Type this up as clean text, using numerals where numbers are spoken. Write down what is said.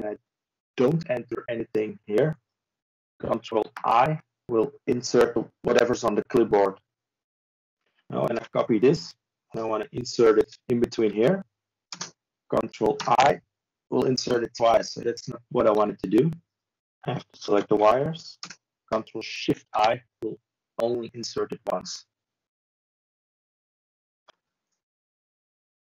I don't enter anything here, Control-I will insert whatever's on the clipboard. Now, and I've copied this, and I want to insert it in between here. Control-I will insert it twice, so that's not what I wanted to do. I have to select the wires. Control-Shift-I will only insert it once.